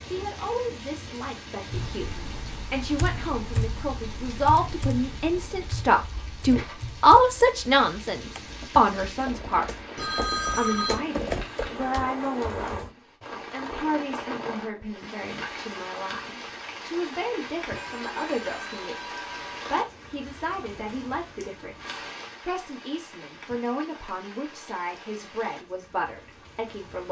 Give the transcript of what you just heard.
She had always disliked Betsy Pugh, and she went home to Miss Pillsbury resolved to put an instant stop to all such nonsense on her son's part. "I'm invited where I'm all alone, and parties have never been very much in my line." She was very different from the other girls he knew, but he decided that he liked the difference. Preston Eastman for knowing upon which side his bread was buttered, liking for